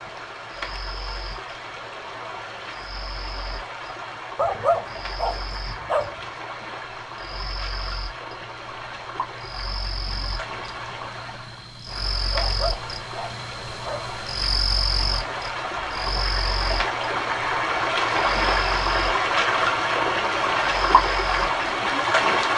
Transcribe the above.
(no speech)